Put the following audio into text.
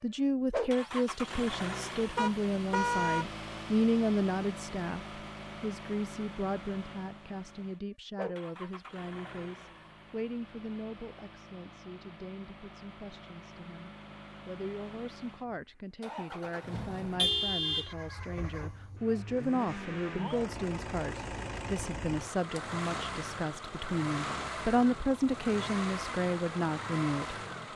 The Jew, with characteristic patience, stood humbly on one side, leaning on the knotted staff, his greasy, broad-brimmed hat casting a deep shadow over his grimy face, waiting for the noble excellency to deign to put some questions to him. "Whether your horse and cart can take me to where I can find my friend, the tall stranger, who was driven off in Reuben Goldstein's cart." This had been a subject much discussed between them, but on the present occasion Miss Grey would not renew it.